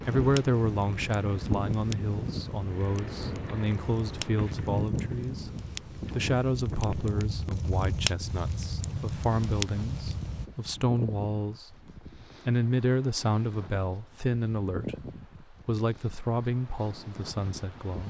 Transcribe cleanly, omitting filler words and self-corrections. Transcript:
Everywhere there were long shadows lying on the hills, on the roads, on the enclosed fields of olive trees. The shadows of poplars, of wide chestnuts, of farm buildings, of stone walls, and in midair the sound of a bell, thin and alert, was like the throbbing pulse of the sunset glow.